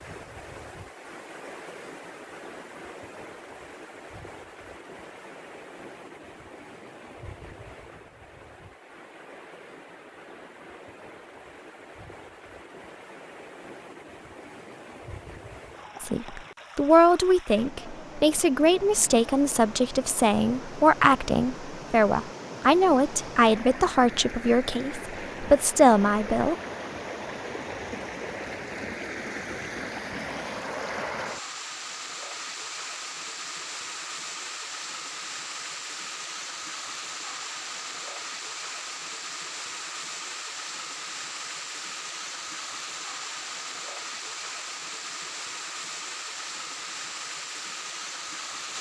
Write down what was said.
The world, we think, makes a great mistake on the subject of saying, or acting, farewell. I know it, I admit the hardship of your case, but still, my Bill.